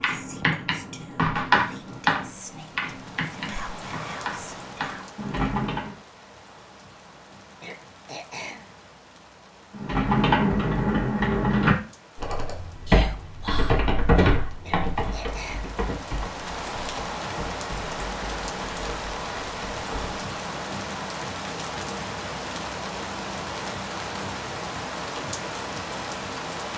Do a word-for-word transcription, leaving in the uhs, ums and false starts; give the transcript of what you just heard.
secrets to a leaked snake about the house now.